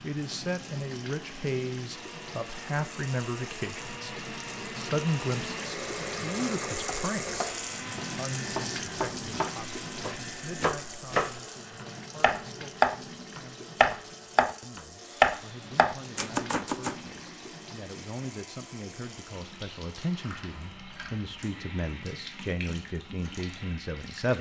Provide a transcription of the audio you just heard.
It is set in a rich haze of half-remembered occasions, sudden glimpses, ludicrous pranks, unsuspecting objects, midnight confidences, heart-spoken ambiguities. I had been upon his matter in the first place, that it was only that something had occurred to call special attention to him in the streets of Memphis, January 15th, 1877,